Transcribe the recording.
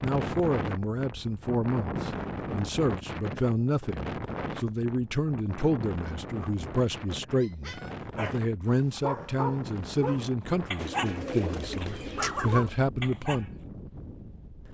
Now 4 of them were absent 4 months, and searched, but found nothing. So they returned and told their master, whose breast was straitened, that they had ransacked towns and cities and countries for the thing they sought, but had happened upon it.